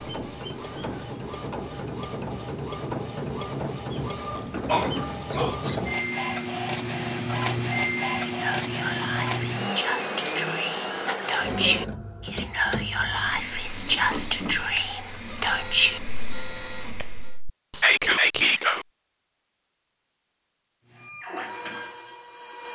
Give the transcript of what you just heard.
(no speech)